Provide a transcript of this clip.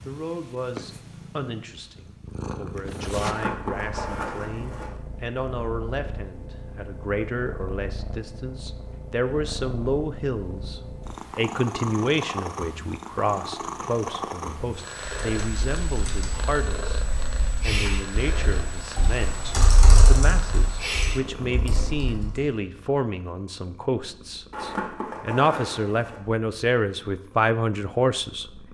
The road was uninteresting, over a dry, grassy plain, and on our left hand, at a greater or less distance, there were some low hills, a continuation of which we crossed close to the coast. They resembled in hardness, and in the nature of the cement, the masses which may be seen daily forming on some coasts. An officer left Buenos Aires with 500 horses,